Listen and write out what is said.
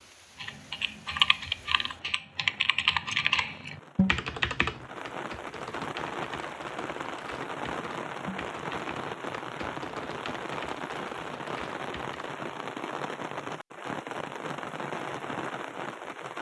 (no speech)